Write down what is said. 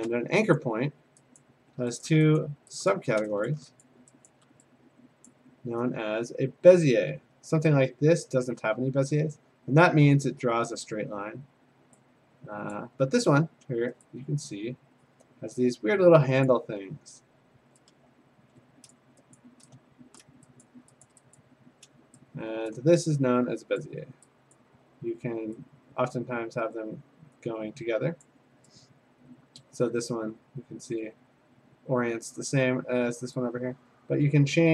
an anchor point has two subcategories known as a Bezier. Something like this doesn't have any Beziers, and that means it draws a straight line. But this one here, you can see, has these weird little handle things. And this is known as a Bezier. You can oftentimes have them going together. So this one, you can see, orients the same as this one over here. But you can change